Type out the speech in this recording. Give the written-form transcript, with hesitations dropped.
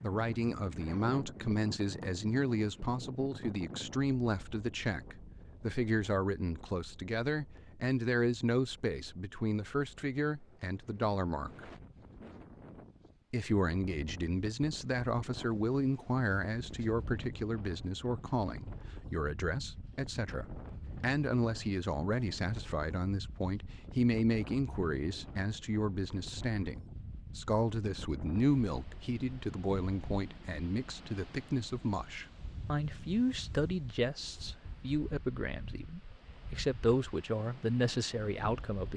The writing of the amount commences as nearly as possible to the extreme left of the check. The figures are written close together, and there is no space between the first figure and the dollar mark. If you are engaged in business, that officer will inquire as to your particular business or calling, your address, etc. And unless he is already satisfied on this point, he may make inquiries as to your business standing. Scald this with new milk heated to the boiling point and mixed to the thickness of mush. Find few studied jests, few epigrams even, except those which are the necessary outcome of the